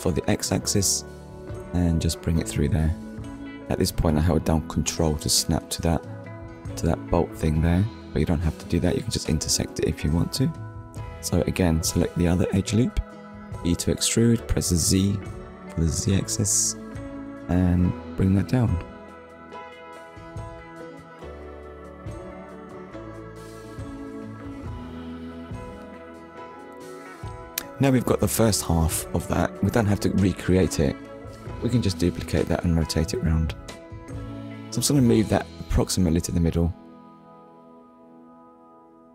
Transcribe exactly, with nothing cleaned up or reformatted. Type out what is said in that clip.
for the x-axis and just bring it through there. At this point I held down control to snap to that to that bolt thing there, but you don't have to do that, you can just intersect it if you want to. So again, select the other edge loop, E to extrude, press Z for the Z-axis and bring that down. Now we've got the first half of that, we don't have to recreate it, we can just duplicate that and rotate it around. So I'm just going to move that approximately to the middle.